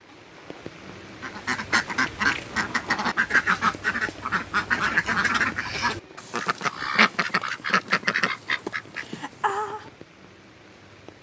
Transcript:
(no speech)